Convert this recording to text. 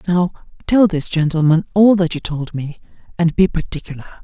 Now tell this gentleman all that you told me, and be particular.